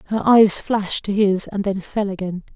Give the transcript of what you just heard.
Her eyes flashed to his and then fell again.